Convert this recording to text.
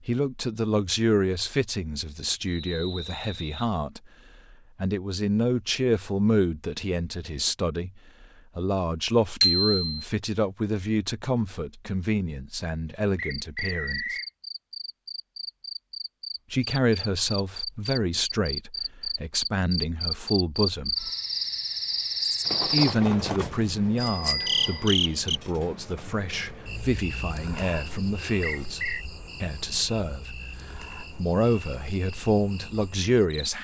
He looked at the luxurious fittings of the studio with a heavy heart, and it was in no cheerful mood that he entered his study, a large lofty room fitted up with a view to comfort, convenience, and elegant appearance. She carried herself very straight, expanding her full bosom. Even into the prison yard the breeze had brought the fresh, vivifying air from the fields, air to serve. Moreover, he had formed luxurious